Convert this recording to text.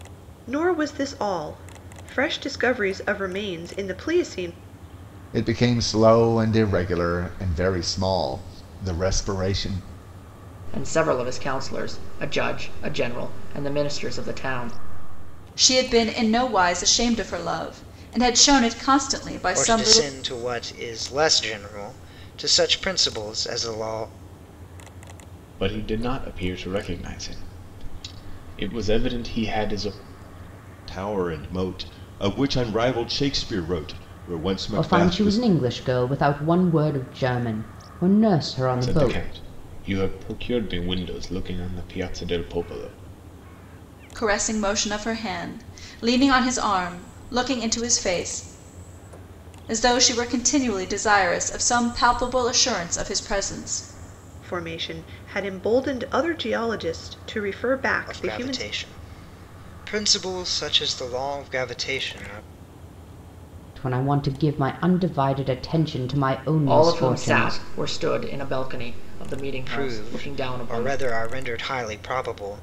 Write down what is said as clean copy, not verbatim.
Nor was this all. Fresh discoveries of remains in the Pliocene. It became slow and irregular and very small, the respiration. And several of his counselors, a judge, a general, and the ministers of the town. She had been in no wise ashamed of her love, and had shown it constantly by some little... Or to descend to what is less general, to such principles as the law. But he did not appear to recognize him. It was evident he had his tower and moat, of which unrivaled Shakespeare wrote, where once Macbeth... Or find she was an English girl without one word of German, or nurse her on the boat. Said the Count, you have procured me windows looking on the Piazza del Popolo. Caressing motion of her hand, leaning on his arm, looking into his face, as though she were continually desirous of some palpable assurance of his presence. Formation had emboldened other geologists to refer back to the gravitation. Principles such as the law of gravitation are... When I want to give my undivided attention to my own misfortunes. All of whom sat or stood in a balcony of the meeting house, looking down upon... Or rather are rendered highly probable